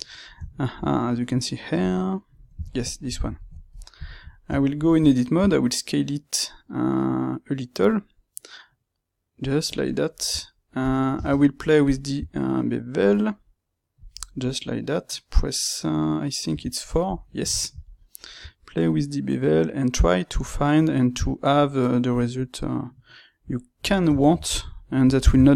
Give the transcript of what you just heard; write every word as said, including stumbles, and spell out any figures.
Uh, as you can see here, yes, this one. I will go in edit mode, I will scale it uh, a little, just like that. Uh, I will play with the uh, bevel, just like that. Press, uh, I think it's four, yes. Play with the bevel and try to find and to have uh, the result uh, you can want, and that will not